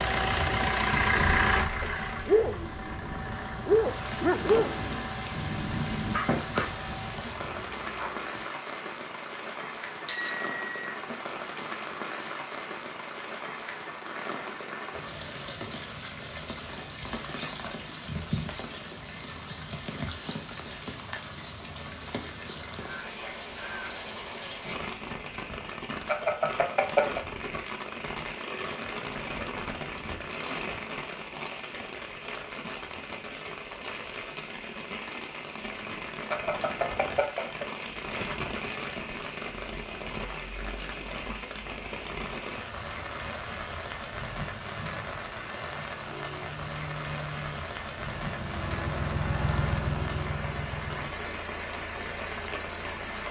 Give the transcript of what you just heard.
(no speech)